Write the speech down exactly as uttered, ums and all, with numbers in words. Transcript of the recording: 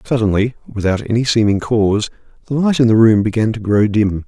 Suddenly, without any seeming cause, the light in the room began to grow dim.